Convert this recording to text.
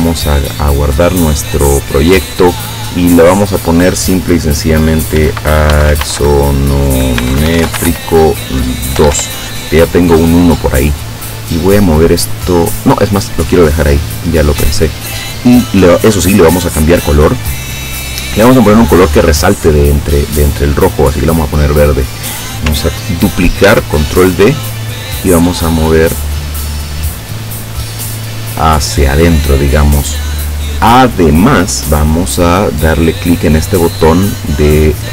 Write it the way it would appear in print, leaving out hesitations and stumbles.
Vamos a guardar nuestro proyecto y le vamos a poner simple y sencillamente axonométrico 2, que ya tengo un 1 por ahí, y voy a mover esto, no, es más, lo quiero dejar ahí, ya lo pensé, y eso sí, le vamos a cambiar color, le vamos a poner un color que resalte de entre el rojo, así que le vamos a poner verde. Vamos a duplicar, control D, y vamos a mover hacia adentro, digamos. Además vamos a darle clic en este botón de